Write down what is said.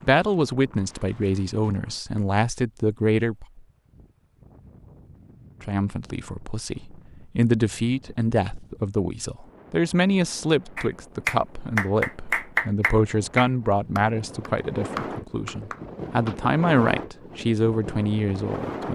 Battle was witnessed by Gracie's owners and lasted the greater triumphantly for Pussy in the defeat and death of the weasel. There's many a slip twixt the cup and the lip, and the poacher's gun brought matters to quite a different conclusion. At the time I write, she's over 20 years old.